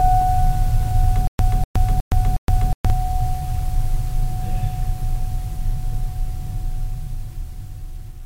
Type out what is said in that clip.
(no speech)